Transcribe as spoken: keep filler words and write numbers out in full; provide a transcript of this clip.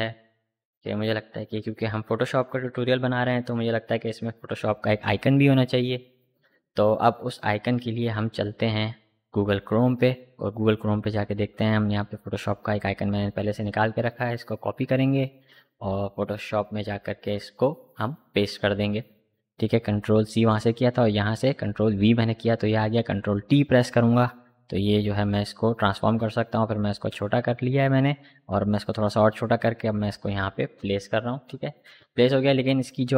कि मुझे लगता है कि क्योंकि हम फ़ोटोशॉप का ट्यूटोरियल बना रहे हैं तो मुझे लगता है कि इसमें फ़ोटोशॉप का एक आइकन भी होना चाहिए। तो अब उस आइकन के लिए हम चलते हैं गूगल क्रोम पे और गूगल क्रोम पे जाके देखते हैं। हम यहाँ पे फ़ोटोशॉप का एक आइकन मैंने पहले से निकाल के रखा है, इसको कॉपी करेंगे और फ़ोटोशॉप में जा कर के इसको हम पेस्ट कर देंगे। ठीक है, कंट्रोल सी वहाँ से किया था और यहाँ से कंट्रोल वी मैंने किया तो ये आ गया। कंट्रोल टी प्रेस करूँगा तो ये जो है मैं इसको ट्रांसफॉर्म कर सकता हूँ। फिर मैं इसको छोटा कर लिया है मैंने और मैं इसको थोड़ा सा और छोटा करके अब मैं इसको यहाँ पे प्लेस कर रहा हूँ। ठीक है, प्लेस हो गया, लेकिन इसकी जो